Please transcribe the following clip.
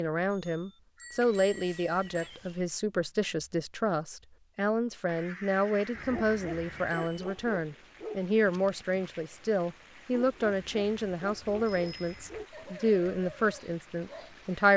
around him, so lately the object of his superstitious distrust. Alan's friend now waited composedly for Alan's return, and here, more strangely still, he looked on a change in the household arrangements, due, in the first instance, entirely